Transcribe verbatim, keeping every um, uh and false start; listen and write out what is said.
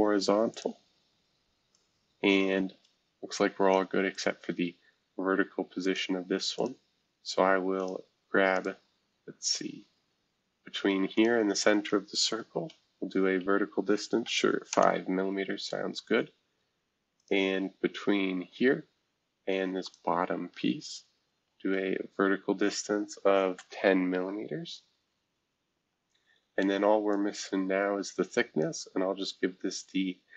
horizontal, and looks like we're all good except for the vertical position of this one. So I will grab, let's see, between here and the center of the circle, we'll do a vertical distance. Sure, five millimeters sounds good. And between here and this bottom piece, do a vertical distance of ten millimeters. And then all we're missing now is the thickness, and I'll just give this the